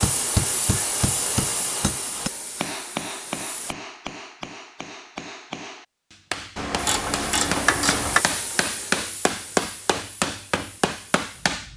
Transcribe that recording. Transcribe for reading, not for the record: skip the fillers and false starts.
(no speech)